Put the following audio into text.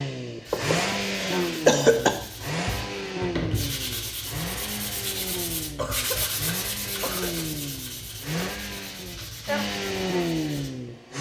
(no speech)